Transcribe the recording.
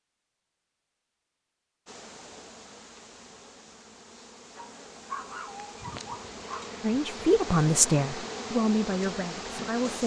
Strange feet upon the stair. Roll me by your rank, for I will say